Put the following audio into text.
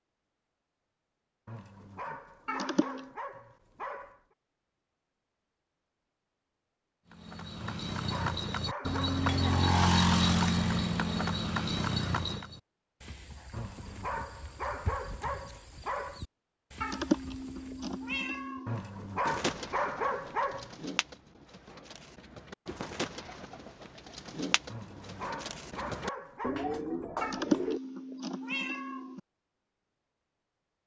(no speech)